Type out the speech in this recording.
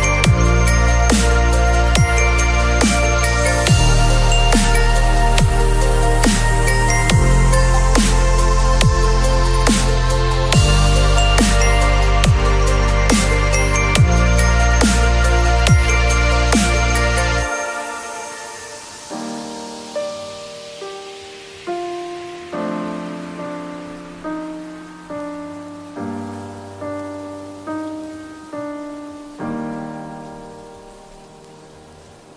(no speech)